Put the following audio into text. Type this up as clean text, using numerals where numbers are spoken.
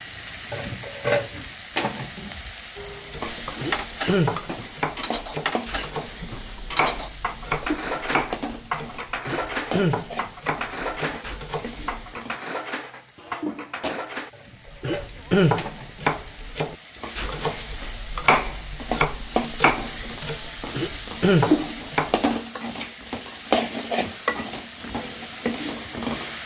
(no speech)